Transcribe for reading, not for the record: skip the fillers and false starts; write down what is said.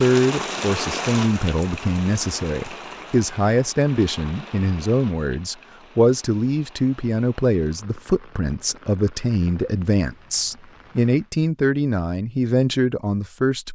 third or sustaining pedal became necessary. His highest ambition, in his own words, was to leave to piano players the footprints of attained advance. In 1839, he ventured on the first